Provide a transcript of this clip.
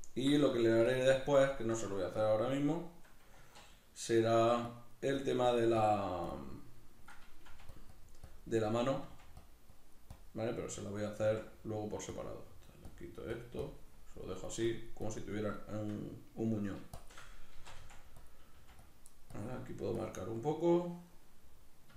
Y lo que le haré después, que no se lo voy a hacer ahora mismo, será el tema de la mano, ¿vale? Pero se la voy a hacer luego por separado. Le quito esto, se lo dejo así, como si tuviera un muñón. Ahora aquí puedo marcar un poco.